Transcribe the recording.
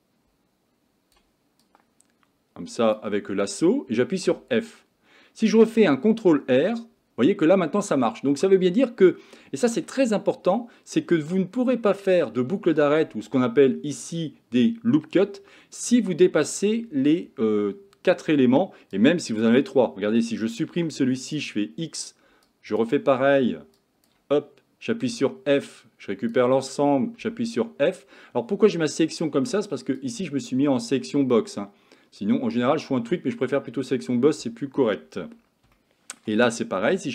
Comme ça, avec le lasso, et j'appuie sur F. Si je refais un CTRL R, vous voyez que là, maintenant, ça marche. Donc, ça veut bien dire que, et ça, c'est très important, c'est que vous ne pourrez pas faire de boucle d'arrêt ou ce qu'on appelle ici des loop cuts si vous dépassez les 4 éléments, et même si vous en avez 3. Regardez, si je supprime celui-ci, je fais X, je refais pareil, hop, j'appuie sur F, je récupère l'ensemble, j'appuie sur F. Alors, pourquoi j'ai ma sélection comme ça? C'est parce que ici, je me suis mis en sélection box. Sinon, en général, je fais un tweak, mais je préfère plutôt sélection box, c'est plus correct. Et là, c'est pareil. Si